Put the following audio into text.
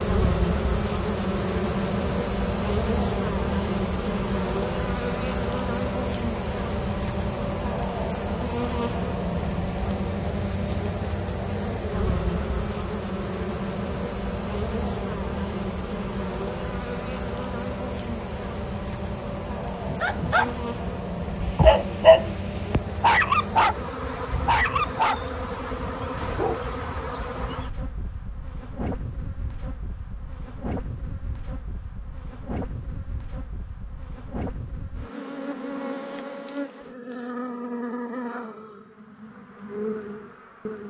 (no speech)